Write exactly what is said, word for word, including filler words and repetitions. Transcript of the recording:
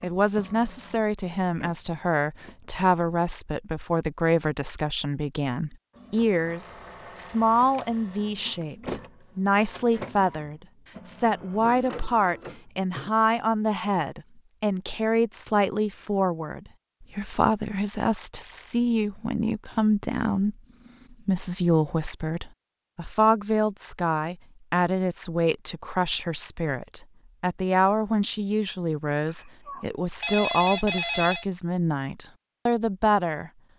it was as necessary to him as to her to have a respite before the graver discussion began. Ears, small and V-shaped, nicely feathered, set wide apart and high on the head, and carried slightly forward. "Your father has asked to see you when you come down," Missus Yule whispered. A fog-veiled sky added its weight to crush her spirit. At the hour when she usually rose, it was still all but as dark as midnight. The sooner the better,